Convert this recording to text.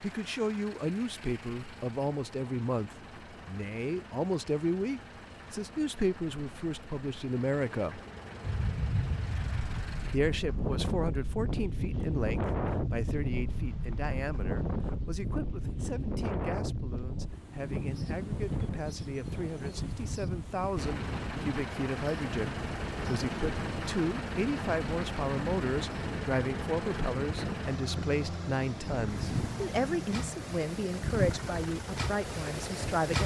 He could show you a newspaper of almost every month, nay, almost every week, since newspapers were first published in America. The airship was 414 feet in length by 38 feet in diameter, was equipped with 17 gas balloons having an aggregate capacity of 367,000 cubic feet of hydrogen, was equipped with 2 85 horsepower motors driving 4 propellers and displaced 9 tons. In every innocent whim be encouraged by you upright ones who strive against